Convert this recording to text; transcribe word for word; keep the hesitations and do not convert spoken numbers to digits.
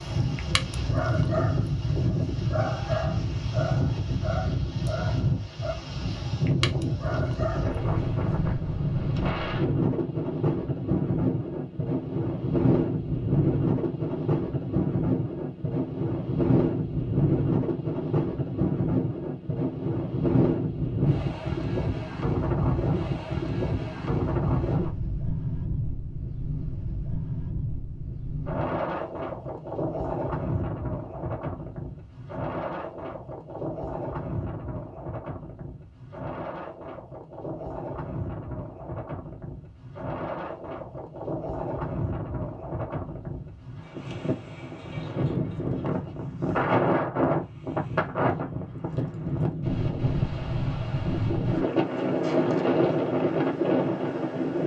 (no speech)